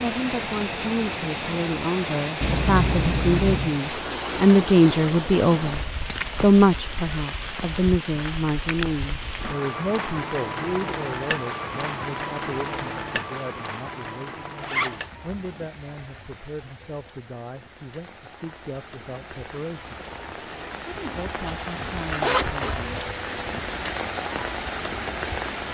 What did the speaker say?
That wants communicate a little longer the fact of its engagement, and the danger would be over, though much, perhaps, of the misery might remain. There is no people, rude or learned, among whose apparitions the dead are not related in belief. When would that man have prepared himself to die who went to seek death without preparation? Couldn't Voltaire compare